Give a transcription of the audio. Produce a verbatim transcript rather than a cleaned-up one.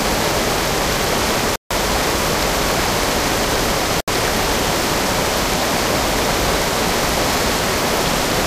(no speech)